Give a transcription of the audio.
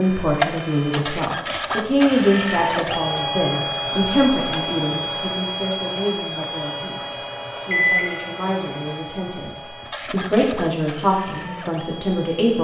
portrait of Louis XII. The king is in stature tall and thin, intemperate in eating, taking scarcely anything but boiled beef. He is by nature miserly and retentive. His great pleasure is hawking, and from September to April